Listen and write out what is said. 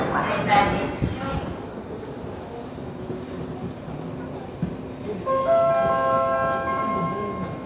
(no speech)